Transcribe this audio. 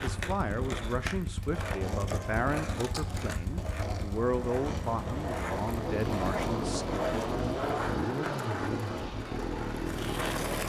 His flyer was rushing swiftly above a barren ochre plain, the world-old bottom of long-dead Martian sky.